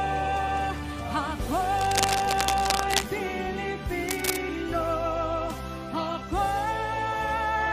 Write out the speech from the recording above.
(no speech)